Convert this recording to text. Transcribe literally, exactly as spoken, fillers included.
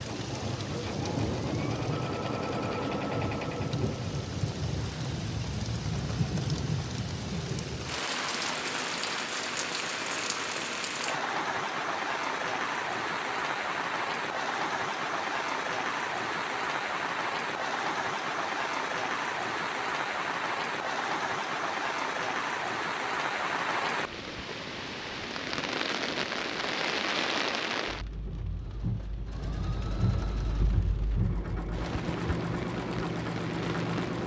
(no speech)